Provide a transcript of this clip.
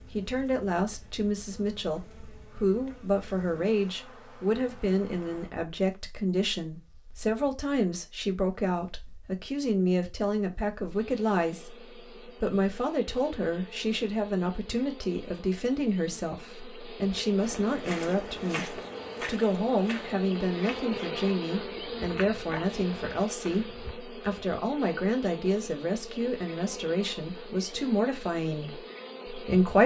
He turned at last to Mrs. Mitchell, who, but for her rage, would have been in an abject condition. Several times she broke out, accusing me of telling a pack of wicked lies, but my father told her she should have an opportunity of defending herself, and she must not interrupt me. To go home, having done nothing for Jamie, and therefore nothing for Elsie, after all my grand ideas of rescue and restoration, was too mortifying. In quite